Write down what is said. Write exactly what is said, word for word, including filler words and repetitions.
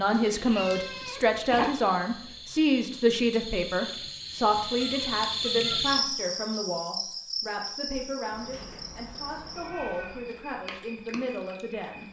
on his commode, stretched out his arm, seized the sheet of paper, softly detached a bit of plaster from the wall, wrapped the paper round it, and paused the hole through the crevice into the middle of the den.